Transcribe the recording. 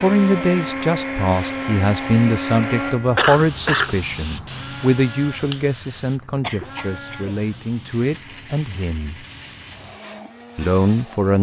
For in the days just past he has been the subject of a horrid suspicion, with the usual guesses and conjectures relating to it and him. Alone for a